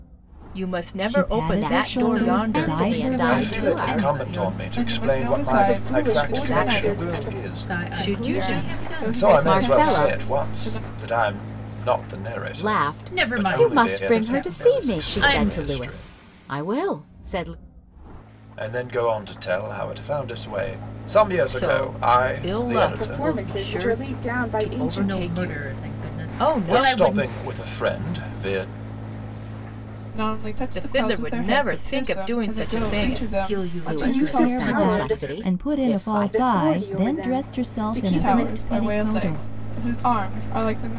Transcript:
You must never open that door yonder and die to it. It's incumbent on me to explain what my exact function is. Should you do so, I may as well say at once that I'm not the narrator. Laughed. Never mind. You must bring her to see me, she said to Lewis. I will, said Lewis. And then go on to tell how it found its way. Some years ago, I, the editor, performances which are laid down by ancient murder, thank goodness. Oh no, was stopping with a friend via. Not only touch the fiddler would never think of doing such a thing. Steal you, Lewis, and put in a false eye, then dressed yourself in a great petty coat. Whose arms are like the